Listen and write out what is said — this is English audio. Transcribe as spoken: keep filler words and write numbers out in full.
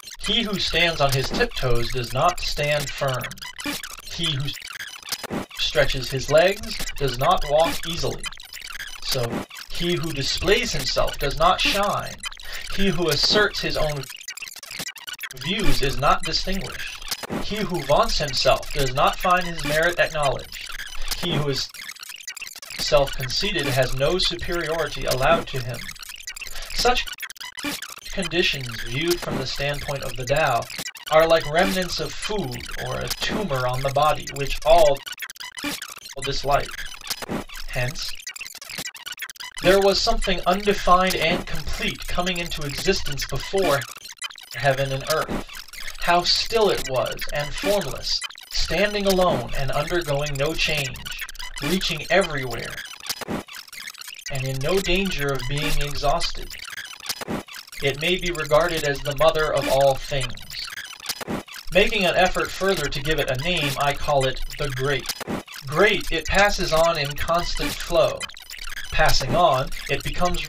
He who stands on his tiptoes does not stand firm. He who stretches his legs does not walk easily. So, he who displays himself does not shine. He who asserts his own views is not distinguished. He who vaunts himself does not find his merit acknowledged. He who is self-conceited has no superiority allowed to him. Such conditions, viewed from the standpoint of the Tao, are like remnants of food or a tumor on the body, which all dislike. Hence, there was something undefined and complete coming into existence before heaven and earth. How still it was and formless, standing alone and undergoing no change, reaching everywhere, and in no danger of being exhausted. It may be regarded as the mother of all things. Making an effort further to give it a name, I call it the Great. Great, it passes on in constant flow. Passing on, it becomes